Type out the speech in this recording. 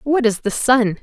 What is the sun?